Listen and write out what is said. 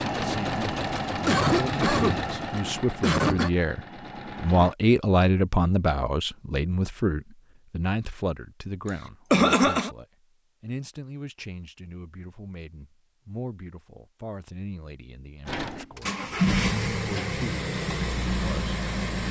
flew swiftly through the air, and while 8 alighted upon the boughs, laden with fruit, the 9th fluttered to the ground on the sleigh, and instantly was changed into a beautiful maiden, more beautiful far than any lady in the emperor's court.